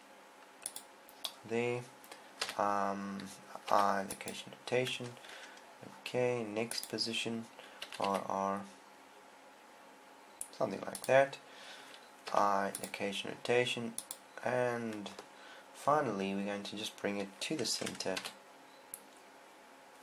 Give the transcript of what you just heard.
there. I location notation. Okay, next position RR, something like that. I location rotation, and finally we're going to just bring it to the center